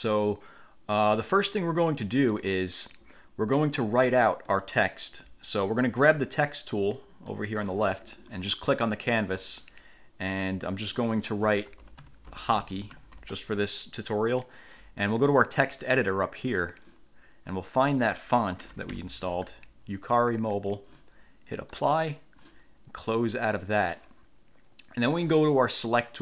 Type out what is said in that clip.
So the first thing we're going to do is we're going to write out our text. So we're going to grab the text tool over here on the left and just click on the canvas, and I'm just going to write hockey just for this tutorial, and we'll go to our text editor up here and we'll find that font that we installed, Yukari Mobile, hit apply, close out of that, and then we can go to our select tool.